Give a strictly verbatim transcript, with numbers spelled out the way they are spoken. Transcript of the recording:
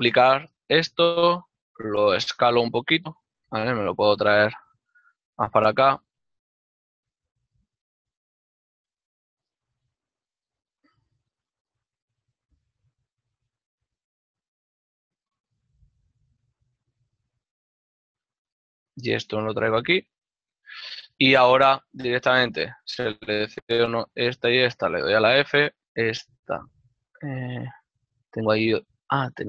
explicar esto, lo escalo un poquito, ¿vale? Me lo puedo traer más para acá. Y esto lo traigo aquí. Y ahora directamente selecciono esta y esta, le doy a la F, esta. Eh, tengo ahí, ah, tengo